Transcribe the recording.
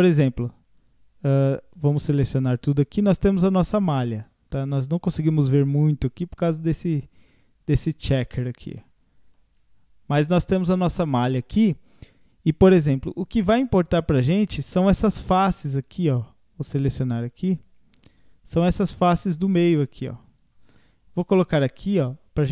Por exemplo, vamos selecionar tudo aqui, nós temos a nossa malha. Tá? Nós não conseguimos ver muito aqui por causa desse checker aqui. Mas nós temos a nossa malha aqui. E, por exemplo, o que vai importar para a gente são essas faces aqui, ó. Vou selecionar aqui. São essas faces do meio aqui, ó. Vou colocar aqui, ó, para